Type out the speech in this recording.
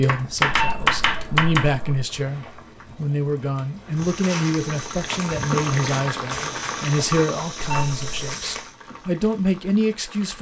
said Charles, leaning back in his chair when they were gone, and looking at me with an affection that made his eyes red, and his hair all kinds of shapes. "I don't make any excuse for